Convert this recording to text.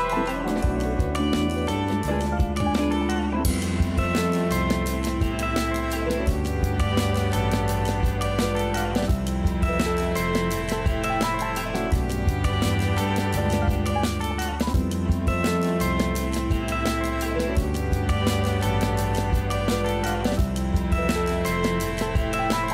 (no speech)